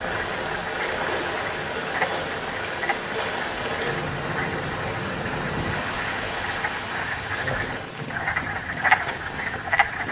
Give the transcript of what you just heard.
(no speech)